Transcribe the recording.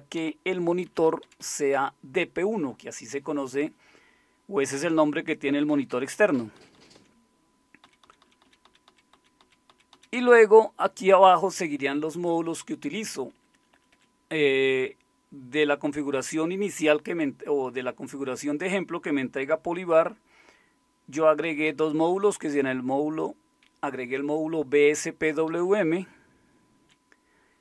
que el monitor sea DP1, que así se conoce, o ese es el nombre que tiene el monitor externo. Y luego aquí abajo seguirían los módulos que utilizo de la configuración inicial o de la configuración de ejemplo que me entrega Polyvar. Yo agregué dos módulos, que en el módulo agregué el módulo BSPWM,